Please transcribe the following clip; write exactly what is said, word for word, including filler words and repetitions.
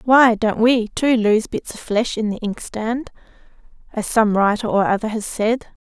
Why don't we too lose bits of flesh in the inkstand, as some writer or other has said?